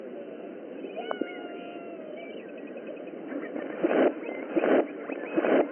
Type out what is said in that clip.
(no speech)